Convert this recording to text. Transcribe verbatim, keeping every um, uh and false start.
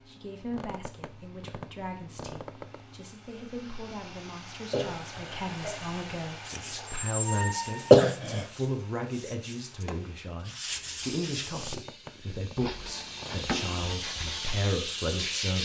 She gave him a basket in which were the dragon's teeth, just as they had been pulled out of the monster's jaws by Cadmus long ago. Its pale landscape seemed full of ragged edges to an English eye. The English couple, with their books, their child, and a pair of Flemish servants,